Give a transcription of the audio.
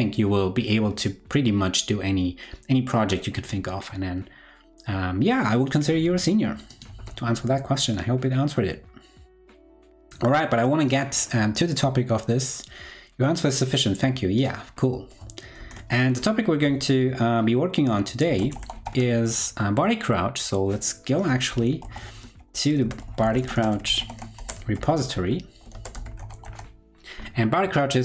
think you will be able to pretty much do any project you could think of. And then, yeah, I would consider you a senior to answer that question. I hope it answered it. All right, but I want to get to the topic of this. Your answer is sufficient. Thank you. Yeah, cool. And the topic we're going to be working on today is body crouch. So let's go actually to the body crouch repository. And body crouch is